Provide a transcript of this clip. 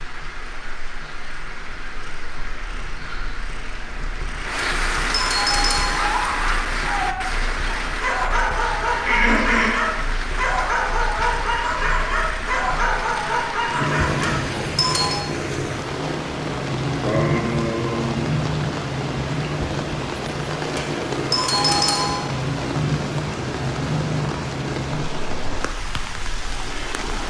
(no speech)